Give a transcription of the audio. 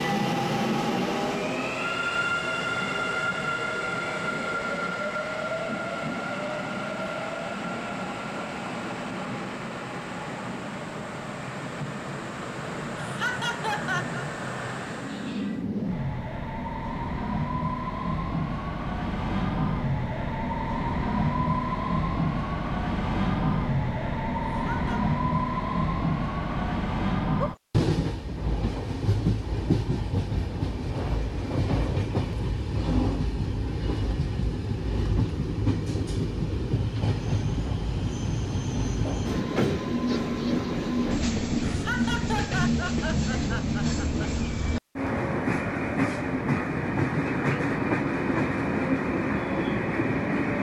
(no speech)